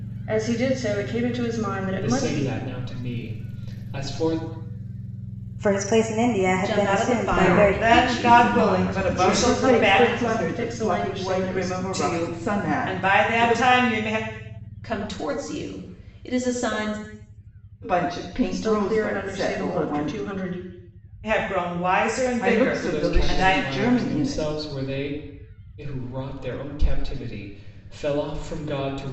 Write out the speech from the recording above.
As he did so, it came into his mind that it must be... Say that now to me. As for his place in India had been assumed by a very... That's God willing, but a bunch of back to fix the language and by that time you may have come towards you. It is a sign... A bunch of pink still clear and understandable after 200 years. Have grown wiser and bigger, and I am German themselves were they who wrought their own captivity, fell off from God to